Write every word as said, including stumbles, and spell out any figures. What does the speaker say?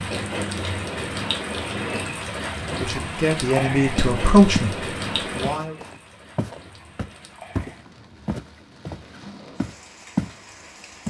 which would get the enemy to approach me while